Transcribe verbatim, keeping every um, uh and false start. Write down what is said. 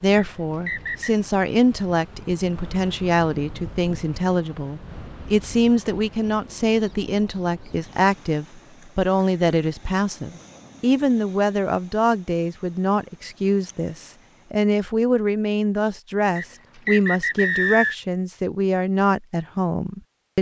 Therefore, since our intellect is in potentiality to things intelligible, it seems that we cannot say that the intellect is active, but only that it is passive. Even the weather of dog days would not excuse this, and if we would remain thus dressed, we must give directions that we are not at home.